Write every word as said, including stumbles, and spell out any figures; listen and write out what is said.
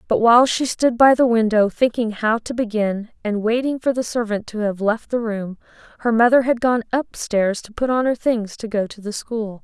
But while she stood by the window thinking how to begin and waiting for the servant to have left the room, her mother had gone upstairs to put on her things to go to the school.